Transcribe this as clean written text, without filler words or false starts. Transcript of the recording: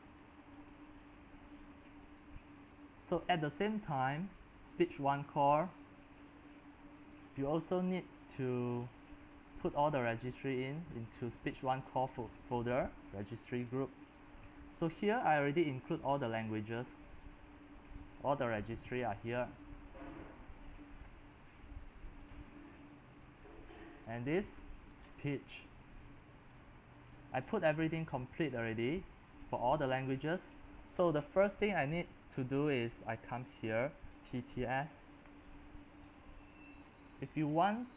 So at the same time, speech 1 core, you also need to put all the registry into speech 1 core folder, registry group. So here I already include all the languages. All the registry are here. And this speech, I put everything complete already for all the languages. So the first thing I need to do is I come here, TTS. If you want